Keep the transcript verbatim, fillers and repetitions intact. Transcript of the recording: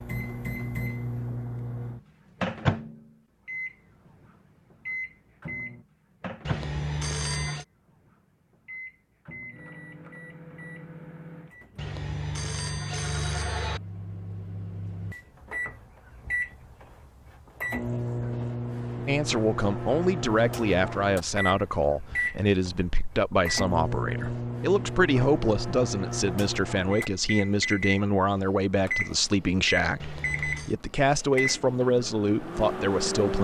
Answer will come only directly after I have sent out a call, and it has been picked up by some operator. It looks pretty hopeless, doesn't it, said Mister Fenwick as he and Mister Damon were on their way back to the sleeping shack. Yet the castaways from the Resolute thought there was still plenty